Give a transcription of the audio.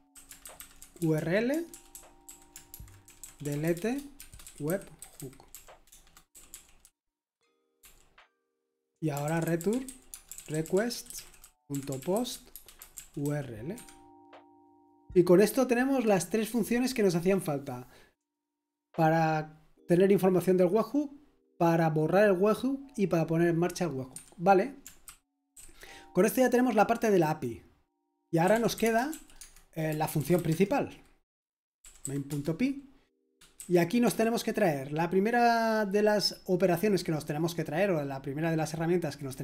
URL delete webhook. Y ahora return requests.post URL. Y con esto tenemos las tres funciones que nos hacían falta para tener información del webhook, para borrar el webhook y para poner en marcha el webhook. Vale. Con esto ya tenemos la parte de la API. Y ahora nos queda la función principal. Main.py. Y aquí nos tenemos que traer la primera de las operaciones que nos tenemos que traer, o la primera de las herramientas que nos tenemos